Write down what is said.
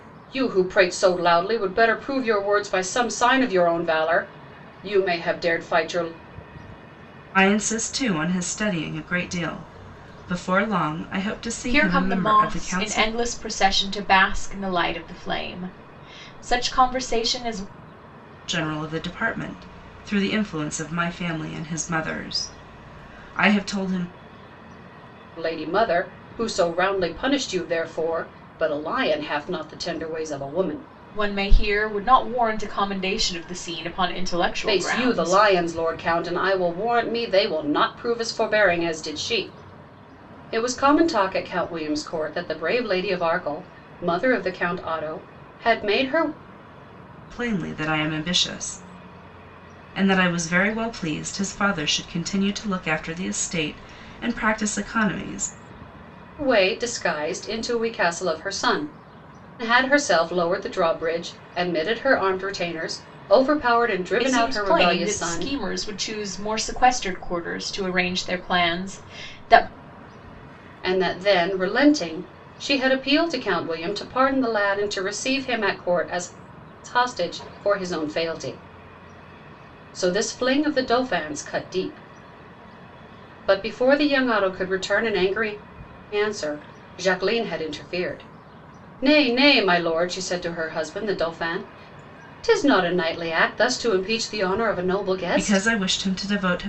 You who prate so loudly would better prove your words by some sign of your own valour. You may have dared fight your... I insist too on his studying a great deal. Before long, I hope to see him a member of the council. Here come the moths in endless procession to bask in the light of the flame. Such conversation as general of the department, through the influence of my family and his mother's. I have told him, Lady Mother, who so roundly punished you therefore, but a lion hath not the tender ways of a woman. One may hear would not warrant a commendation of the scene upon intellectual grounds. Face you the lions, Lord Count, and I will warrant me they will not prove as forbearing as did she. It was common talk at Count William's court that the brave Lady of Arkle, mother of the Count Otto, had made her... Plainly that I am ambitious, and that I was very well pleased his father should continue to look after the estate and practice economies. Way disguised into a wee castle of her son, had herself lowered the drawbridge, admitted her armed retainers, overpowered and driven out her rebellious son. It seems plain that schemers would choose more sequestered quarters to arrange their plans, and that then, relenting, she had appealed to Count William to pardon the lad and to receive him at court as hostage for his own fealty. So this fling of the Dauphin's cut deep. But before the young Otto could return an angry answer, Jacqueline had interfered. Nay, nay, my lord, she said to her husband, the Dauphin, 'tis not a knightly act thus to impeach the honour of a noble guest. Because I wished him to devote